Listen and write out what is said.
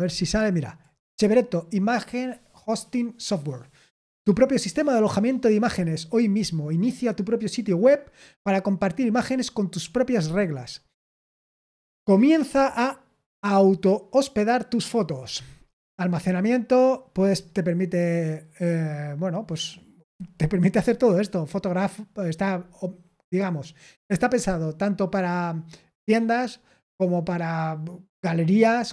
A ver si sale, mira. Cheveretto, Imagen Hosting Software. Tu propio sistema de alojamiento de imágenes. Hoy mismo inicia tu propio sitio web para compartir imágenes con tus propias reglas. Comienza a auto-hospedar tus fotos. Almacenamiento, pues te permite, te permite hacer todo esto. Photograph está, digamos, está pensado tanto para tiendas como para galerías,